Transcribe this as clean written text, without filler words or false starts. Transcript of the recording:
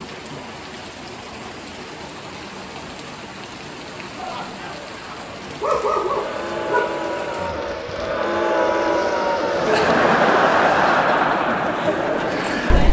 (no speech)